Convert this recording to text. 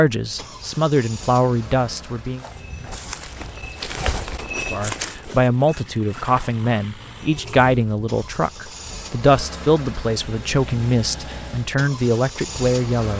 Barges, smothered in floury dust, were being by a multitude of coughing men, each guiding a little truck. The dust filled the place with a choking mist and turned the electric glare yellow.